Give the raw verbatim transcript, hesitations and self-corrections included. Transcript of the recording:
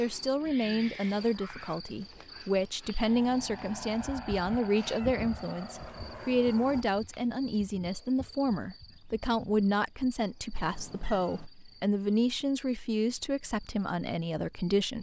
There still remained another difficulty, which, depending on circumstances beyond the reach of their influence, created more doubts and uneasiness than the former. The count would not consent to pass the Po, and the Venetians refused to accept him on any other condition.